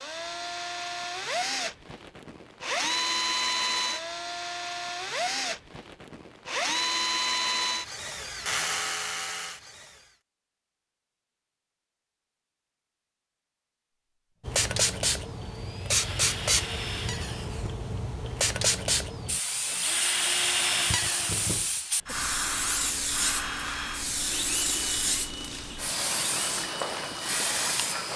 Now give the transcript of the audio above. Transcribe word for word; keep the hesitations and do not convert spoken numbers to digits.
(no speech)